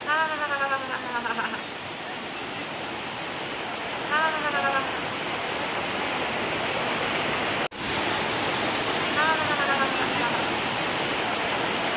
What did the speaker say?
(no speech)